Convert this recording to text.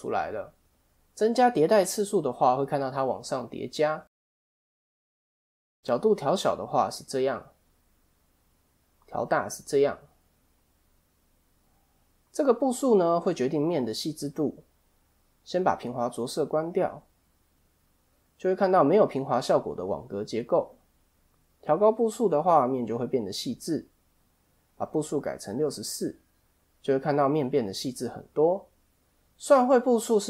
出来了。增加迭代次数的话，会看到它往上叠加。角度调小的话是这样，调大是这样。这个步数呢，会决定面的细致度。先把平滑着色关掉，就会看到没有平滑效果的网格结构。调高步数的话，面就会变得细致。把步数改成64，就会看到面变得细致很多。算会步数是